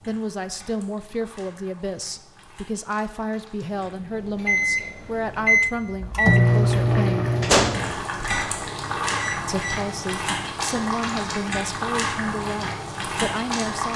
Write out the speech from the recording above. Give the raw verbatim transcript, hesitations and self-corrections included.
Then was I still more fearful of the abyss, because I fires beheld and heard laments, whereat I trembling all the closer came. Said Tulsi, some one has been thus wholly turned away, but I ne'er saw